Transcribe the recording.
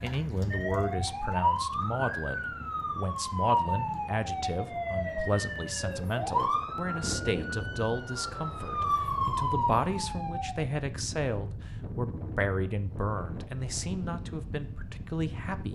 In England, the word is pronounced maudlin, whence maudlin, adjective, unpleasantly sentimental, were in a state of dull discomfort until the bodies from which they had exhaled were buried and burned, and they seemed not to have been particularly happy